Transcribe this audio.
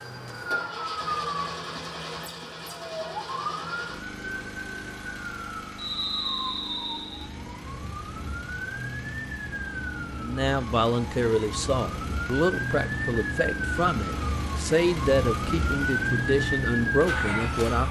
Now voluntarily sought. A little practical effect from it, save that of keeping the tradition unbroken of what I